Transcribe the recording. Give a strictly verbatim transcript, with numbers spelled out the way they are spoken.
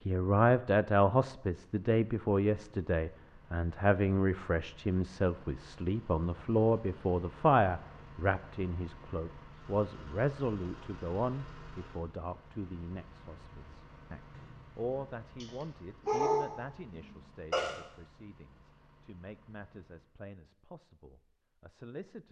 He arrived at our hospice the day before yesterday, and having refreshed himself with sleep on the floor before the fire, wrapped in his cloak, was resolute to go on before dark to the next hospice. Or that he wanted, even at that initial stage of the proceedings, to make matters as plain as possible, a solicitor